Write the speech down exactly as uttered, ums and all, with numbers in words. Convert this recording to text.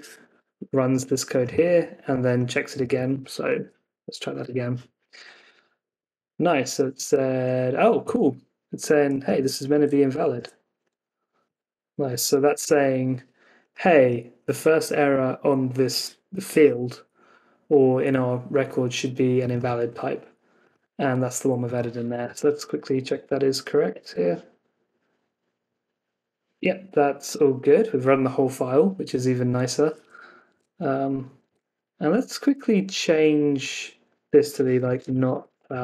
runs this code here and then checks it again. So let's try that again. Nice. So it said, oh, cool. It's saying, hey, this is meant to be invalid. Nice. So that's saying, hey, the first error on this field or in our record should be an invalid type. And that's the one we've added in there. So let's quickly check that is correct here. Yep, that's all good. We've run the whole file, which is even nicer. Um, and let's quickly change this to be like not